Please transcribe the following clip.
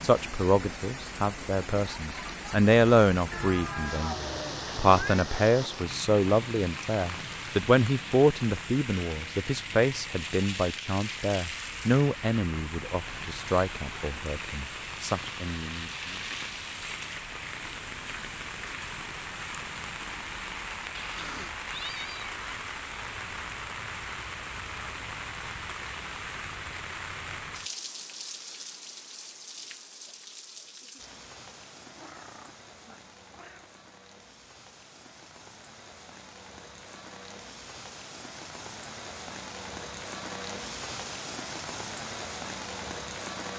Such prerogatives have their persons, and they alone are free from danger. Parthenopaeus was so lovely and fair, that when he fought in the Theban wars, if his face had been by chance bare, no enemy would offer to strike at or hurt him. Such enemies.